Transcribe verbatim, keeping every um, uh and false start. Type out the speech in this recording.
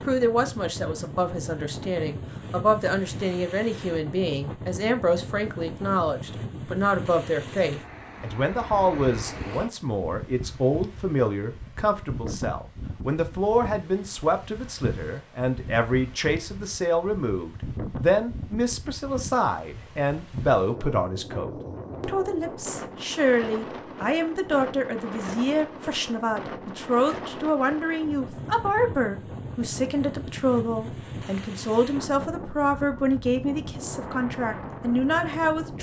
prove there was much that was above his understanding, above the understanding of any human being, as Ambrose frankly acknowledged, but not above their faith. And when the hall was once more its old, familiar, comfortable self, when the floor had been swept of its litter, and every trace of the sale removed, then Miss Priscilla sighed, and Bellew put on his coat. "To the lips, surely. I am the daughter of the Vizier Feshnavat, betrothed to a wandering youth, a barber, who sickened at the betrothal, and consoled himself with a proverb when he gave me the kiss of contract, and knew not how with